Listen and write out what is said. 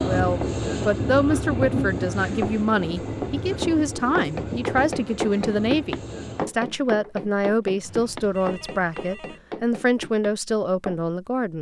Well, but though Mr. Whitford does not give you money, he gives you his time. He tries to get you into the Navy. The statuette of Niobe still stood on its bracket, and the French window still opened on the garden.